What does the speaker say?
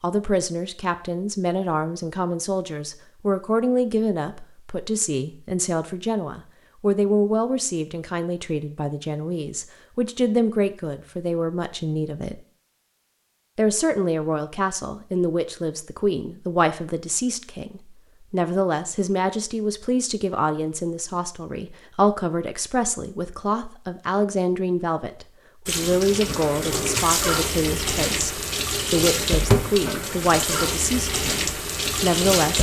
All the prisoners, captains, men-at-arms, and common soldiers were accordingly given up, put to sea, and sailed for Genoa, where they were well received and kindly treated by the Genoese, which did them great good, for they were much in need of it. There is certainly a royal castle, in the which lives the Queen, the wife of the deceased king. Nevertheless, His Majesty was pleased to give audience in this hostelry, all covered expressly with cloth of Alexandrine velvet, with lilies of gold at the spot where the king is placed, the which lives the Queen, the wife of the deceased king. Nevertheless,